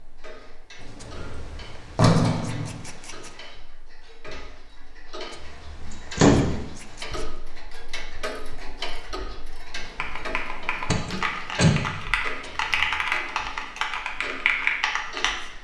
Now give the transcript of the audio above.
(no speech)